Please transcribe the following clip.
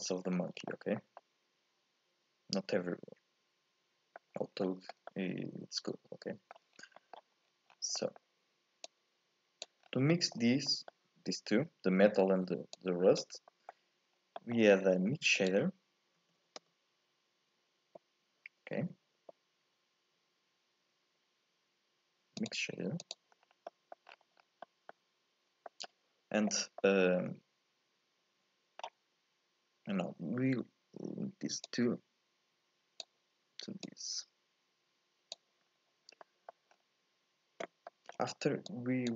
of the monkey, okay? Not everywhere, although it's good, okay? So to mix these two, the metal and the rust, we add a mix shader, okay? Mix shader, and now we'll link these two to this. After we